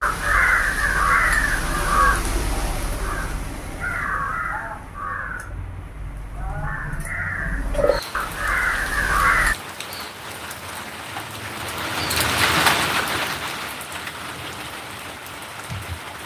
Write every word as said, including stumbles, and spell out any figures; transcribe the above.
(no speech)